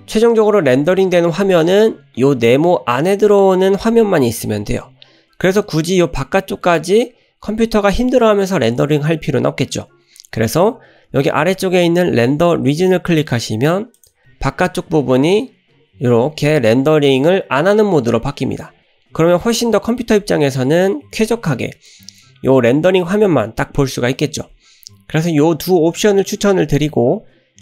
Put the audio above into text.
최종적으로 렌더링 되는 화면은 요 네모 안에 들어오는 화면만 있으면 돼요. 그래서 굳이 요 바깥쪽까지 컴퓨터가 힘들어하면서 렌더링 할 필요는 없겠죠. 그래서 여기 아래쪽에 있는 렌더 리즌을 클릭하시면 바깥쪽 부분이 이렇게 렌더링을 안 하는 모드로 바뀝니다. 그러면 훨씬 더 컴퓨터 입장에서는 쾌적하게 요 렌더링 화면만 딱 볼 수가 있겠죠. 그래서 요 두 옵션을 추천을 드리고,